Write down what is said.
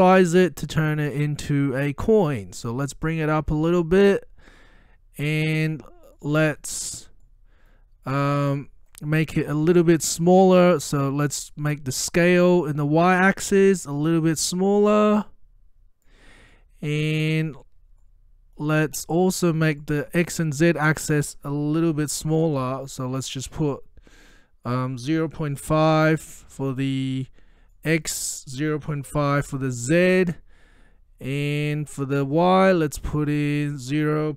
size it to turn it into a coin. So let's bring it up a little bit and let's make it a little bit smaller. So let's make the scale in the y-axis a little bit smaller, and let's also make the x and z axis a little bit smaller. So let's just put 0.5 for the x, 0.5 for the z, and for the y let's put in 0.5